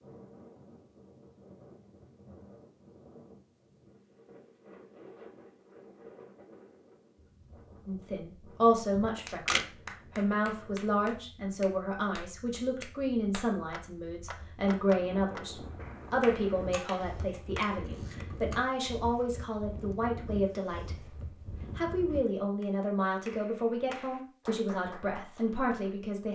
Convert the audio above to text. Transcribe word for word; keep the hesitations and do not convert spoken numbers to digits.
And thin, also much freckled. Her mouth was large, and so were her eyes, which looked green in some lights and moods, and grey in others. Other people may call that place the Avenue, but I shall always call it the White Way of Delight. Have we really only another mile to go before we get home? She was out of breath, and partly because they